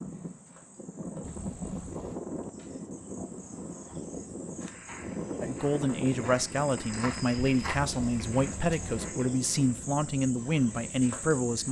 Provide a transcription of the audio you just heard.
That golden age of rascality in which my lady Castlemaine's white petticoats were to be seen flaunting in the wind by any frivolous